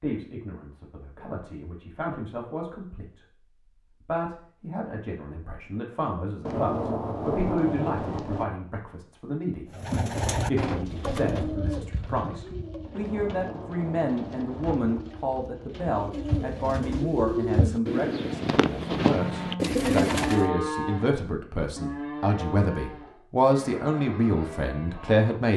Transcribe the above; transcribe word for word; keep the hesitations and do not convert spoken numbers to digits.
Steve's ignorance of the locality in which he found himself was complete, but he had a general impression that farmers, as a class, were people who delighted in providing breakfasts for the needy, if the needy possessed the necessary price. We hear that three men and a woman called at the bell at Barnby Moor and had some breakfast. That curious invertebrate person, Algy Weatherby, was the only real friend Claire had made.